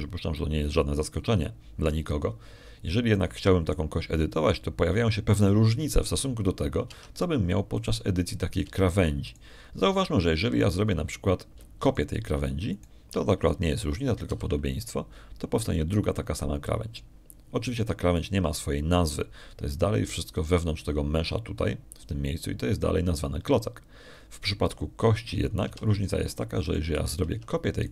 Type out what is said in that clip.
Przypuszczam, że to nie jest żadne zaskoczenie dla nikogo. Jeżeli jednak chciałbym taką kość edytować, to pojawiają się pewne różnice w stosunku do tego, co bym miał podczas edycji takiej krawędzi. Zauważmy, że jeżeli ja zrobię na przykład kopię tej krawędzi, to akurat nie jest różnica, tylko podobieństwo, to powstanie druga taka sama krawędź. Oczywiście ta krawędź nie ma swojej nazwy, to jest dalej wszystko wewnątrz tego mesza tutaj, w tym miejscu i to jest dalej nazwane klocek. W przypadku kości jednak różnica jest taka, że jeżeli ja zrobię kopię tej